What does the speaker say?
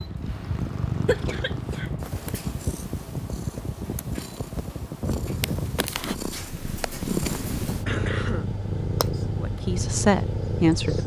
What Keith said answered the